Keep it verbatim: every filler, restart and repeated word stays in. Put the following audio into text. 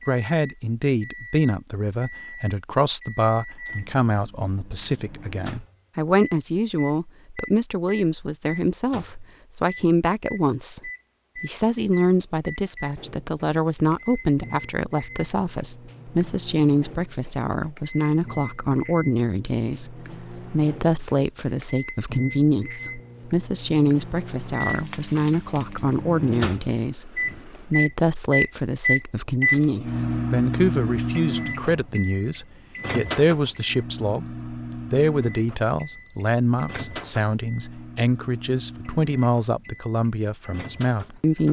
Gray had indeed been up the river and had crossed the bar and come out on the Pacific again. I went as usual, but Mister Williams was there himself, so I came back at once. He says he learns by the dispatch that the letter was not opened after it left this office. Missus Janning's breakfast hour was nine o'clock on ordinary days, made thus late for the sake of convenience. Missus Janning's breakfast hour was nine o'clock on ordinary days, made thus late for the sake of convenience. Vancouver refused to credit the news, yet there was the ship's log. There were the details, landmarks, soundings, anchorages for twenty miles up the Columbia from its mouth.